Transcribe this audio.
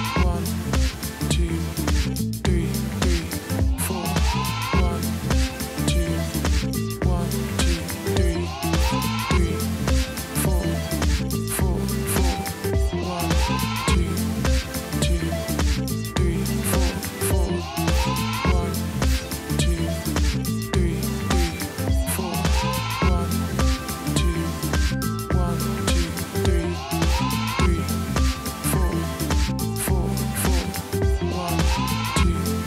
1, 2, 3, 4. 1, 2, 1, 2, 3, 3, 4, 4, 4. 1, 2, 2, 3, 4, 4. 1, 2, 3, 4. 1, 2, 1, 2, 3, 3, 4, 4, 4. 1, 2.